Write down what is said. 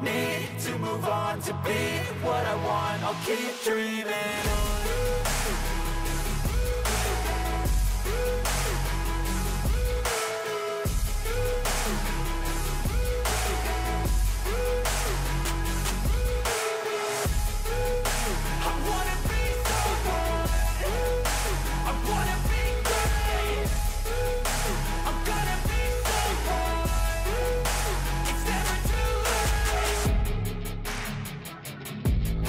need to move on to be what I want. I'll keep dreaming.